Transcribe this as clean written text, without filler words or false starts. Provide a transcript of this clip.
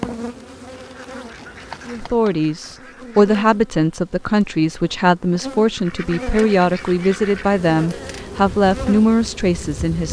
The authorities, or the habitants of the countries which had the misfortune to be periodically visited by them, have left numerous traces in history.